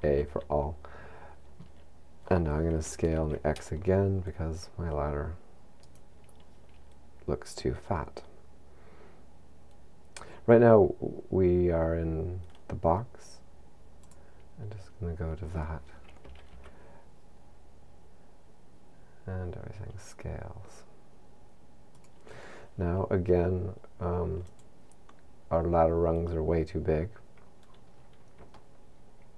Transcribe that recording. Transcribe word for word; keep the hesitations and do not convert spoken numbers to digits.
A for all. And now I'm going to scale the X again because my ladder looks too fat. Right now we are in the box. I'm just going to go to that. And everything scales. Now again, um, our ladder rungs are way too big.